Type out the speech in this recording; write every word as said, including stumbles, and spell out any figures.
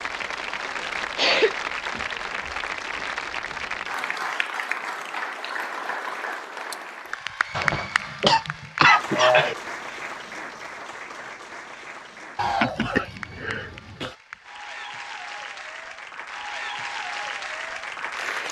(no speech)